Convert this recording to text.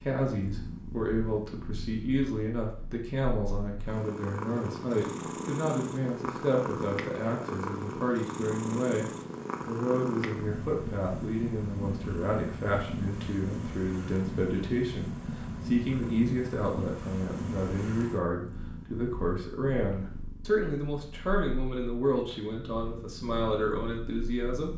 Khazis were able to proceed easily enough, but the camels, on account of their enormous height, could not advance a step without the axes of the party clearing the way. The road was a mere footpath, leading in the most erratic fashion into and through the dense vegetation, seeking the easiest outlet from it without any regard to the course it ran. "Certainly the most charming woman in the world," she went on with a smile at her own enthusiasm.